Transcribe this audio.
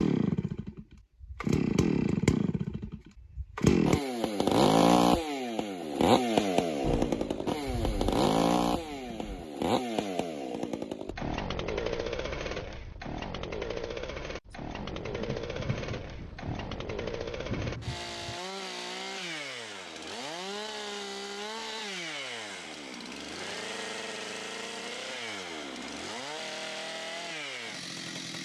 (no speech)